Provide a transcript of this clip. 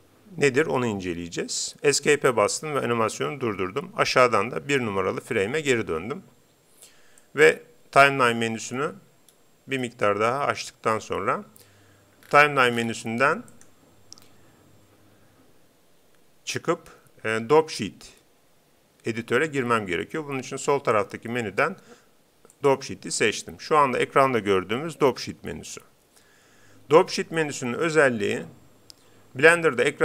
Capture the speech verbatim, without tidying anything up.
nedir onu inceleyeceğiz. Escape'e bastım ve animasyonu durdurdum. Aşağıdan da bir numaralı frame'e geri döndüm. Ve Timeline menüsünü bir miktar daha açtıktan sonra Timeline menüsünden çıkıp e, Dope Sheet editöre girmem gerekiyor. Bunun için sol taraftaki menüden Dope Sheet'i seçtim. Şu anda ekranda gördüğümüz Dope Sheet menüsü. Dope Sheet menüsünün özelliği Blender'da ekran